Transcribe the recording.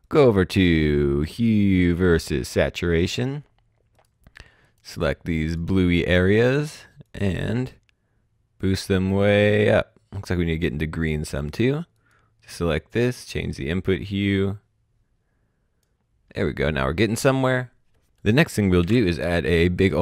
Go over to hue versus saturation. Select these bluey areas and boost them way up. Looks like we need to get into green some too. Select this, change the input hue. There we go, now we're getting somewhere. The next thing we'll do is add a big